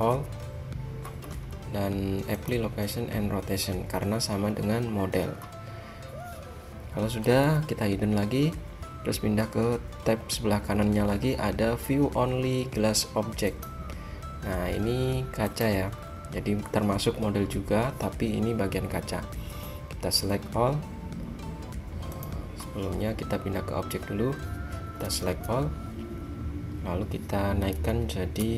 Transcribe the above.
roll dan apply location and rotation karena sama dengan model. Kalau sudah, kita hidden lagi, terus pindah ke tab sebelah kanannya lagi, ada view only glass object. Nah, ini kaca ya, jadi termasuk model juga, tapi ini bagian kaca. Kita select all. Sebelumnya kita pindah ke objek dulu, kita select all, lalu kita naikkan jadi